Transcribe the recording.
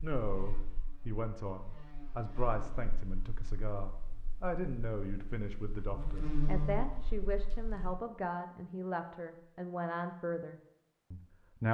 No, he went on, as Bryce thanked him and took a cigar. I didn't know you'd finish with the doctor. At that, she wished him the help of God, and he left her and went on further.